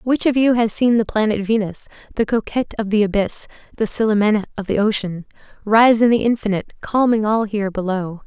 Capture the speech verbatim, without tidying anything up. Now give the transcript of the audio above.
Which of you has seen the planet Venus, the coquette of the abyss, the Sillimena of the ocean, rise in the infinite, calming all here below?